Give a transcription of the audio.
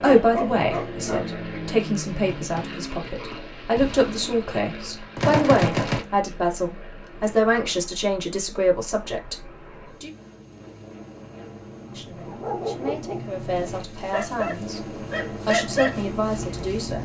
"Oh, by the way," I said, taking some papers out of his pocket, "I looked up the Saul case." "By the way," added Basil, as though anxious to change a disagreeable subject, she may take her affairs out of Pear's hands. I should certainly advise her to do so.